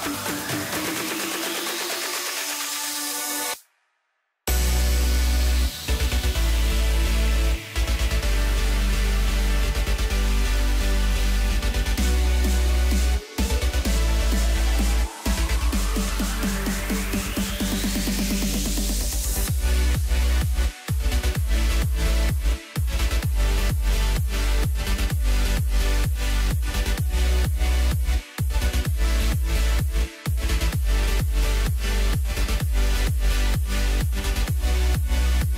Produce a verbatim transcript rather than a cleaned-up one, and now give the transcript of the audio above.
(no speech)